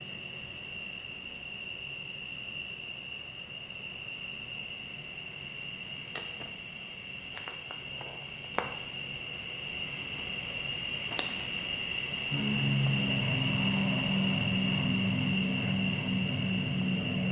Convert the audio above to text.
(no speech)